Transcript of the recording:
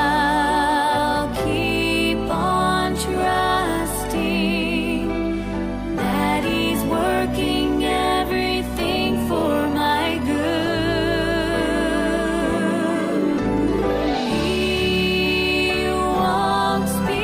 (no speech)